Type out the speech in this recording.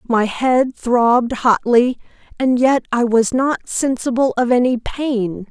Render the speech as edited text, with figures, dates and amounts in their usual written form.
My head throbbed hotly, and yet I was not sensible of any pain.